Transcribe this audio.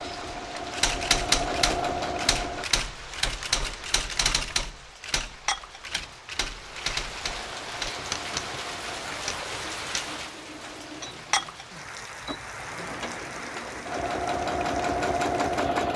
(no speech)